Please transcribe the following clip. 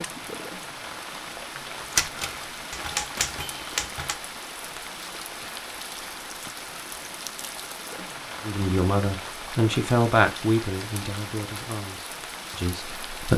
Your mother, and she fell back weeping into her daughter's arms. But